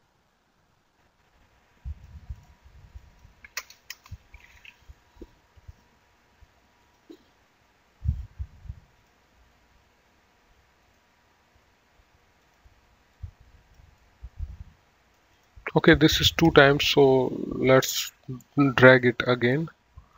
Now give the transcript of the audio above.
Okay, this is 2 times, so let's drag it again.